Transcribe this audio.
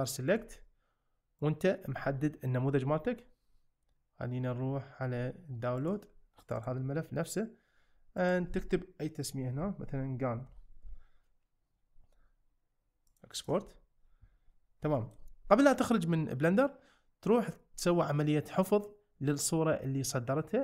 سيلكت وانت محدد النموذج مالتك. خلينا نروح على الداونلود، نختار هذا الملف نفسه، تكتب اي تسمية هنا، مثلا جان اكسبورت. تمام. قبل لا تخرج من بلندر تروح تسوي عملية حفظ للصورة اللي صدرتها